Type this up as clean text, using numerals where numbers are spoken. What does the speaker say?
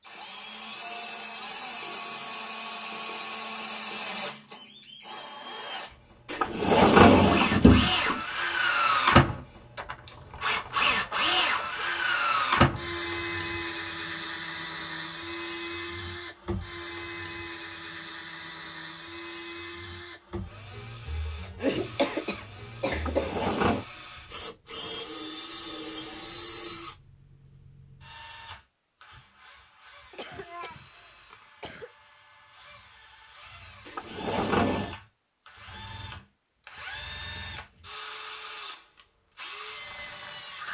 (no speech)